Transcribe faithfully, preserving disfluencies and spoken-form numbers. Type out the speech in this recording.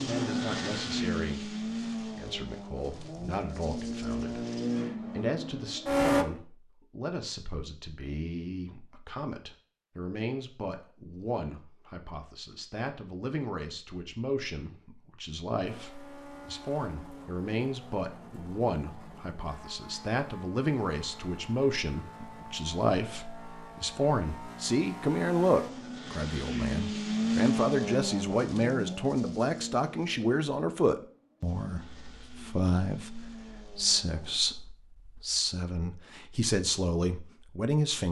That is not necessary, answered Nicole, not at all confounded. And as to the stone, let us suppose it to be a comet. There remains but one hypothesis, that of a living race to which motion, which is life, is foreign. There remains but one hypothesis, that of a living race to which motion, which is life, is foreign. See, come here and look, cried the old man. Grandfather Jesse's white mare has torn the black stocking she wears on her foot. Four, five, six, seven, he said slowly, wetting his fingers.